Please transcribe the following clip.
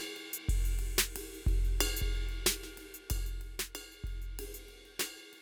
(no speech)